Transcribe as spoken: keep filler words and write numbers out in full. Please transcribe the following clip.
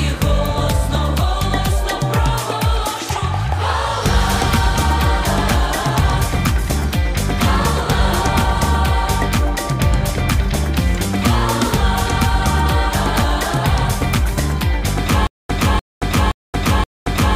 (no speech)